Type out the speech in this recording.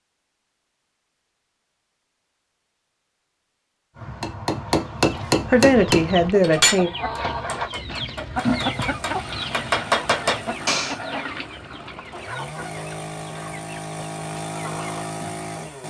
Her vanity had then a taint.